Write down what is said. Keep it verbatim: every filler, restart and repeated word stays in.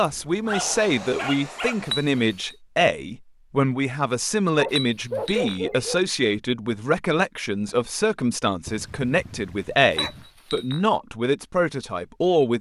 Thus, we may say that we think of an image A when we have a similar image B associated with recollections of circumstances connected with A, but not with its prototype or with